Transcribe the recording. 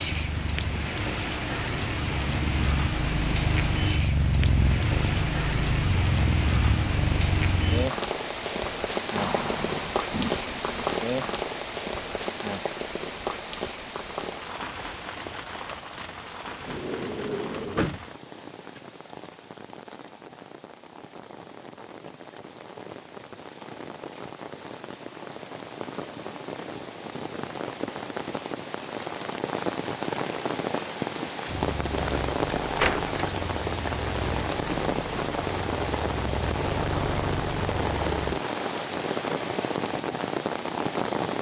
(no speech)